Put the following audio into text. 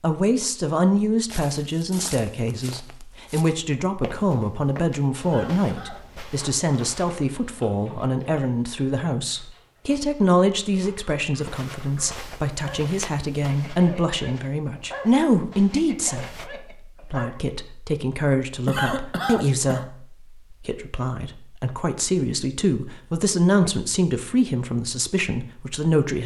A waste of unused passages and staircases, in which to drop a comb upon a bedroom floor at night is to send a stealthy footfall on an errand through the house. Kit acknowledged these expressions of confidence by touching his hat again and blushing very much. "No, indeed, sir," replied Kit, taking courage to look up. "Thank you, sir," Kit replied, and quite seriously too, for this announcement seemed to free him from the suspicion which the notary